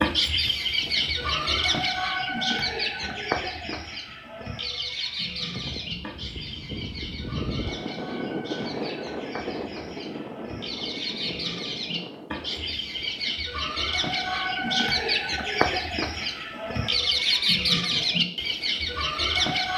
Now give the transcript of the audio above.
(no speech)